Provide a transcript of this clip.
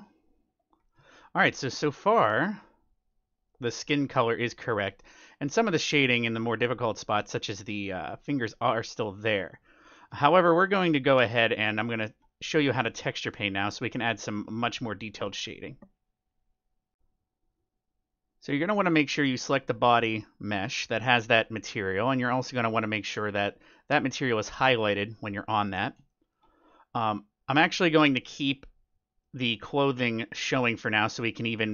Alright, so far, the skin color is correct. And some of the shading in the more difficult spots, such as the fingers, are still there. However, we're going to go ahead and I'm going to show you how to texture paint now so we can add some much more detailed shading. So you're going to want to make sure you select the body mesh that has that material, and you're also going to want to make sure that that material is highlighted when you're on that. I'm actually going to keep the clothing showing for now so we can even